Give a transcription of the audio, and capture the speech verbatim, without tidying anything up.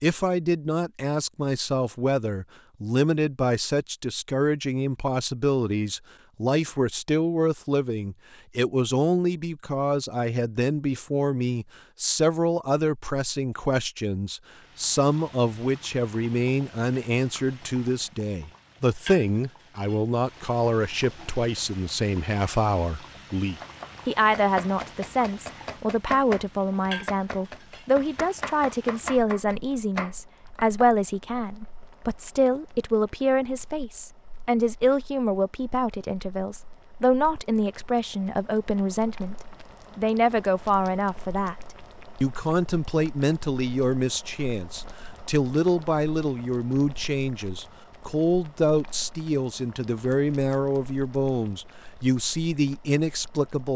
if I did not ask myself whether, limited by such discouraging impossibilities, life were still worth living, it was only because I had then before me several other pressing questions, some of which have remained unanswered to this day. The Thing, I will not call her a ship twice in the same half hour, leaked. He either has not the sense or the power to follow my example, though he does try to conceal his uneasiness as well as he can. But still it will appear in his face, and his ill humour will peep out at intervals, though not in the expression of open resentment. They never go far enough for that. You contemplate mentally your mischance, till little by little your mood changes. Cold doubt steals into the very marrow of your bones. You see the inexplicable